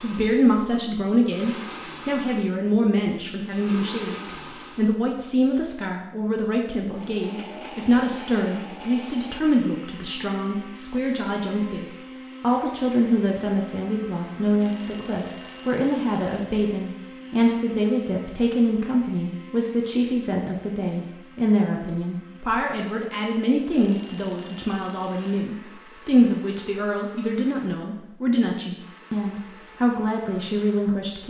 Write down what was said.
His beard and moustache had grown again, now heavier and more mannish from having been shaved, and the white seam of a scar over the right temple gave, if not a stern, at least a determined look to the strong, square-jawed young face. All the children who lived on the sandy bluff known as the Cliff were in the habit of bathing, and the daily dip taken in company was the chief event of the day, in their opinion. Prior Edward added many things to those which Myles already knew, things of which the Earl either did not know or did not choose. And how gladly she relinquished